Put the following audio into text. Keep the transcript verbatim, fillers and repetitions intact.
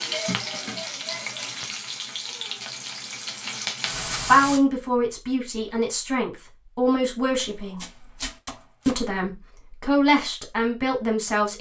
bowing before its beauty and its strength, almost worshipping. To them, coalesced and built themselves